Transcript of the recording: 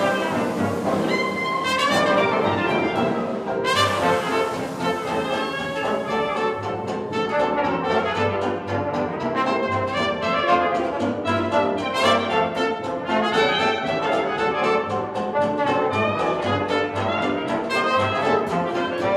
(no speech)